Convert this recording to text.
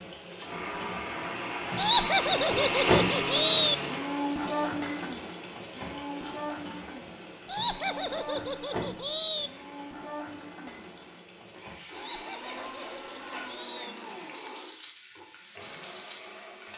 (no speech)